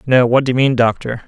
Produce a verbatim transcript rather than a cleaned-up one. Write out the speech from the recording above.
No, what do you mean, doctor?